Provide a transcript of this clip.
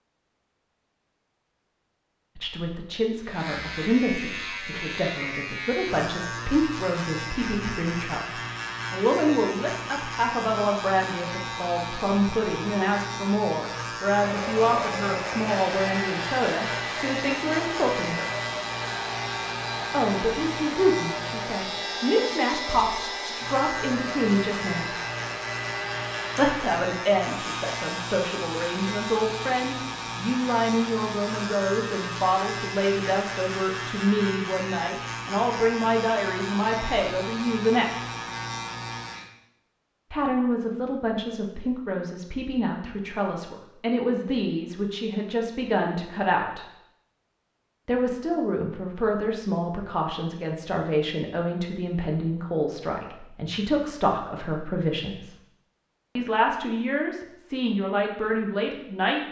With the chintz cover of the window seat, which was decorated with little bunches of pink roses peeping through trellis. A woman will lift up half a bottle of brandy if it's called plum pudding and ask for more, whereas if you offered her a small brandy and soda, she would think you were insulting her. "Oh, but Mr. Wooten," she said, "Miss Mapp dropped in to see me just now." "Let's have an end to such unsociable arrangements, old friend. You lining your room and rose and bottle to lay the dust over to me one night, and I'll bring my diary for my pay over you the next." The pattern was of little bunches of pink roses peeping out through trellis work, and it was these which she had just begun to cut out. There was still room for further small precautions against starvation owing to the impending coal strike, and she took stock of her provisions. "These last 2 years, seeing your light burning late at night